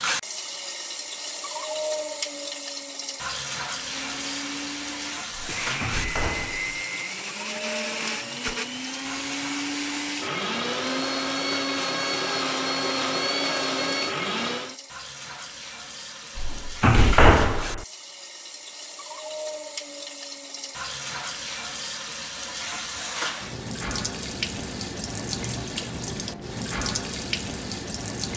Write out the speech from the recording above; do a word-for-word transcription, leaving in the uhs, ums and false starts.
(no speech)